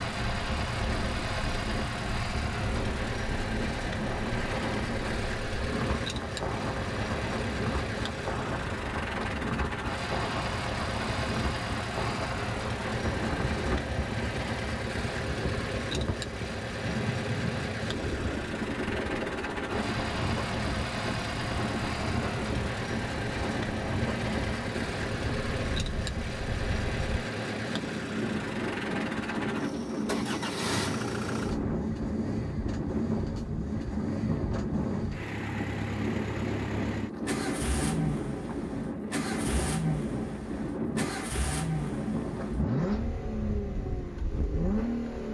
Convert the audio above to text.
(no speech)